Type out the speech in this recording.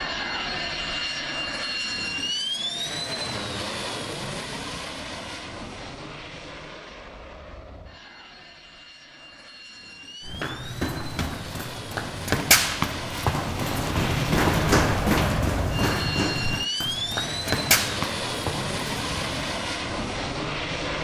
(no speech)